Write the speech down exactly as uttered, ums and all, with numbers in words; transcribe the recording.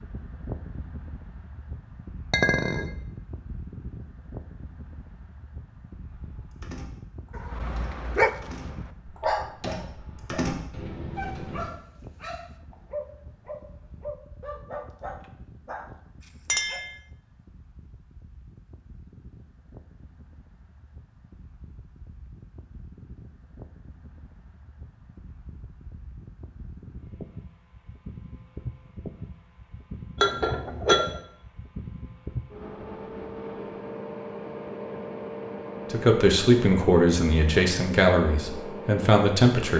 Took up their sleeping quarters in the adjacent galleries and found the temperature